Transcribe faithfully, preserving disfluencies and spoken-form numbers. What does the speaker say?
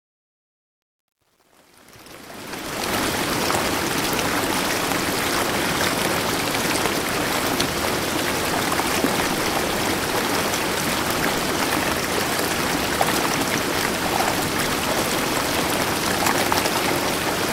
(no speech)